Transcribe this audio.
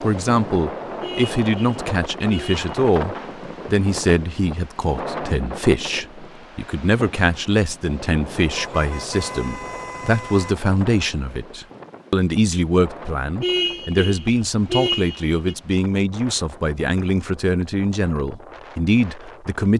For example, if he did not catch any fish at all, then he said he had caught 10 fish. You could never catch less than 10 fish by his system. That was the foundation of it. And easily worked plan, and there has been some talk lately of its being made use of by the angling fraternity in general. Indeed, the committee